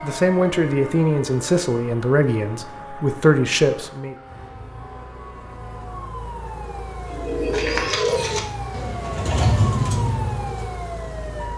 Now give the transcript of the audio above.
The same winter the Athenians in Sicily and the Rhegians, with 30 ships, made